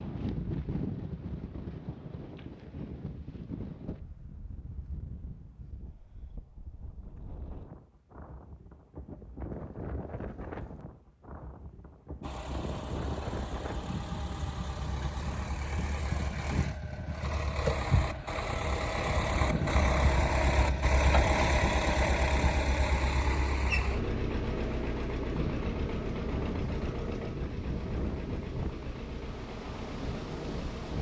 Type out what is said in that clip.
(no speech)